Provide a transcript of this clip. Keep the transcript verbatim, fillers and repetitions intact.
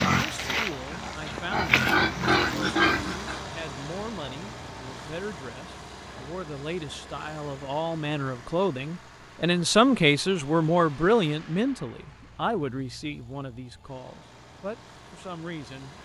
this school, I found out, had more money, was better dressed, wore the latest style of all manner of clothing, and in some cases were more brilliant mentally. I would receive one of these calls, but for some reason,